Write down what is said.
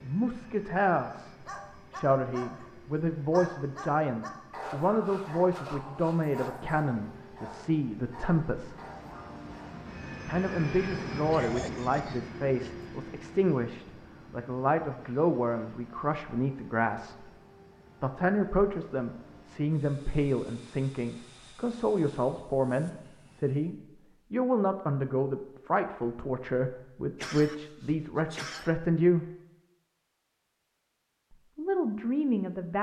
"Musketeers!" shouted he, with the voice of a giant, one of those voices which dominate of a cannon, the sea, the tempest. Kind of ambitious glory which lighted his face was extinguished, like the light of glowworms we crush beneath the grass. D'Artagnan approaches them, seeing them pale and sinking. "Console yourselves, poor men," said he. "You will not undergo the frightful torture with which these wretches threatened you." Little dreaming of the